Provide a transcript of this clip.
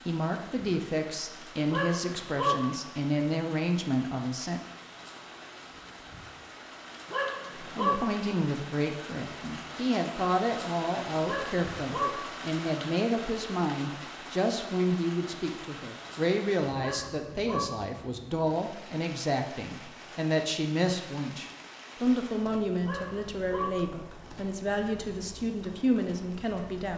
He marked the defects in his expressions and in the arrangement of his sentence, and pointing with great correctness. He had thought it all out carefully and had made up his mind just when he would speak to her. Ray realized that Thea's life was dull and exacting, and that she missed Wunsch. Wonderful monument of literary labor, and its value to the student of humanism cannot be doubted.